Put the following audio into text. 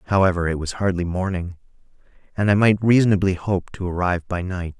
However, it was hardly morning, and I might reasonably hope to arrive by night.